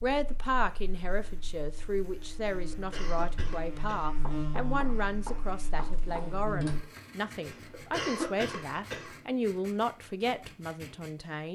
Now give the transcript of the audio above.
Round the park in Herefordshire, through which there is not a right-of-way path, and one runs across that of Llangorren. Nothing. I can swear to that, and you will not forget, Mother Tontaine.